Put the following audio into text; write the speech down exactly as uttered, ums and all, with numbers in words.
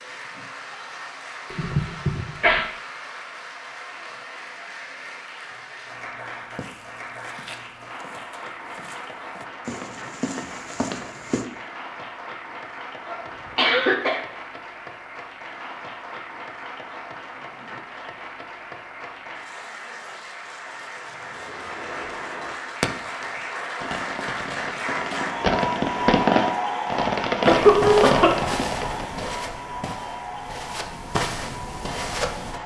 (no speech)